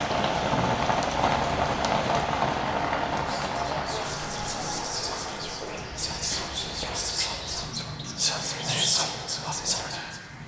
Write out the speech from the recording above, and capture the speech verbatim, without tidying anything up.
(no speech)